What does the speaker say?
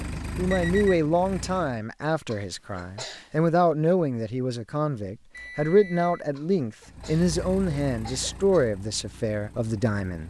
whom I knew a long time after his crime, and without knowing that he was a convict, had written out at length in his own hand the story of this affair of the diamond.